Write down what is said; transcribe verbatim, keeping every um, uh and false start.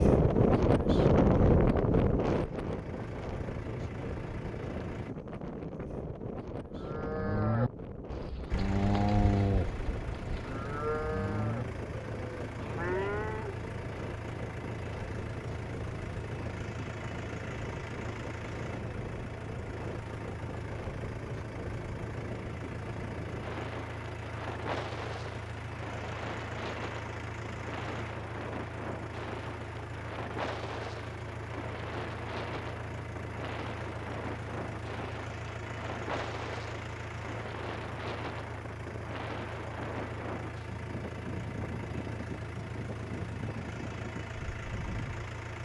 (no speech)